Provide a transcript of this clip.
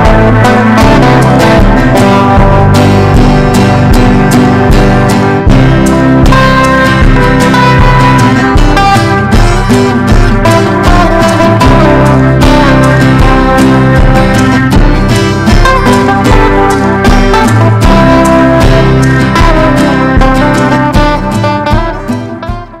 (no speech)